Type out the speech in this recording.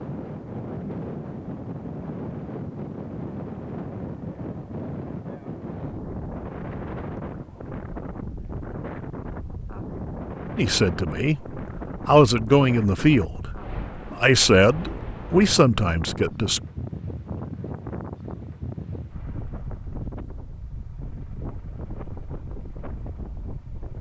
He said to me, "How's it going in the field?" I said, "We sometimes get discouraged."